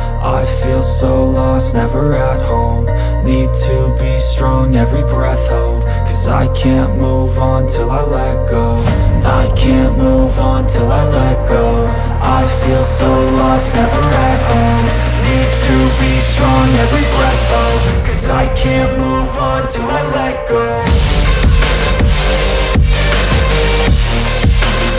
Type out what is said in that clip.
I feel so lost, never at home. Need to be strong, every breath hold. Cause I can't move on till I let go. I can't move on till I let go. I feel so lost, never at home. Need to be strong, every breath hold. Cause I can't move on till I let go.